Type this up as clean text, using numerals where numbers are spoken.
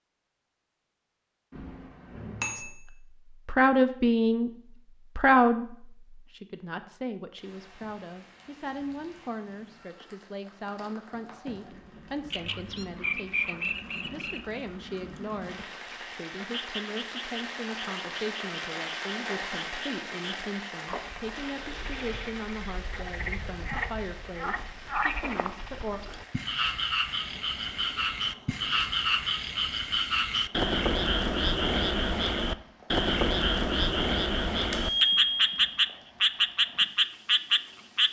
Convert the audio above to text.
Proud. She could not say what she was proud of. He sat in one corner, stretched his legs out on the front seat, and sank into meditation. Mr. Graham she ignored, treating his timorous attempts in a conversational direction with complete inattention. Taking up his position on the hearthrug in front of the fireplace, he commenced to orate.